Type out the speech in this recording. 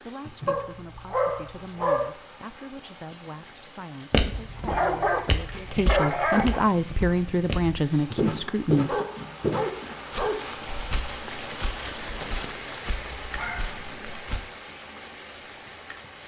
The last speech was an apostrophe to the mole, after which Zeb waxed silent, with his head on the spray of the acacias, and his eyes peering through the branches in acute scrutiny.